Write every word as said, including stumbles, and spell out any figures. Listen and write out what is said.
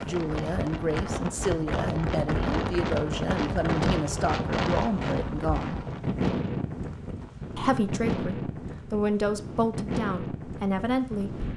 Julia and Grace and Celia and Betty and Theodosia and Clementina Stockford were all married and gone. Heavy drapery, the windows bolted down, and evidently